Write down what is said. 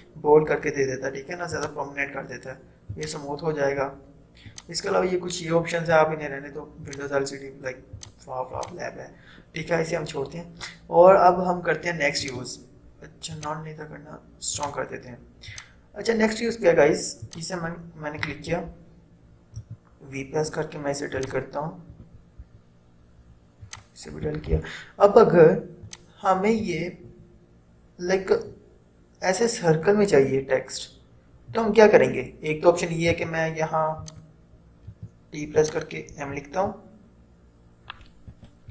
Bold करके दे देता है, ठीक है ना, ज़्यादा प्रोमिनेंट कर देता है, ये स्मूथ हो जाएगा। इसके अलावा ये कुछ ये ऑप्शन है, आप इन्हें रहने तो Windows LCD like flop lab है, ठीक है, इसे हम छोड़ते हैं। और अब हम करते हैं नेक्स्ट यूज़। अच्छा नॉन नहीं था करना, स्ट्रॉन्ग कर देते हैं। अच्छा नेक्स्ट यूज़ क्या गाइस, इसे मैंने क्लिक किया, V प्रेस करके मैं इसे डल करता हूँ, इसे भी डल किया। अब अगर हमें ये लाइक ऐसे सर्कल में चाहिए टेक्स्ट, तो हम क्या करेंगे, एक तो ऑप्शन ये है कि मैं यहाँ T प्रेस करके M लिखता हूँ,